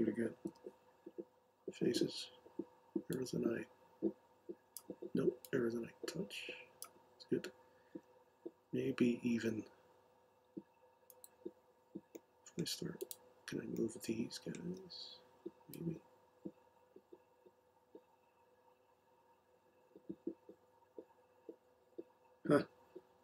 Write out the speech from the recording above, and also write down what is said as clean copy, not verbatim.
Pretty good. Faces. There was an eye. Nope, there was an eye touch. It's good. Maybe even if I start, can I move these guys? Maybe. Huh.